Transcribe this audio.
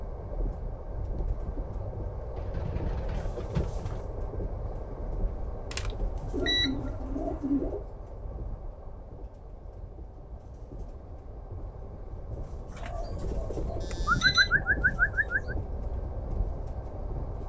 (no speech)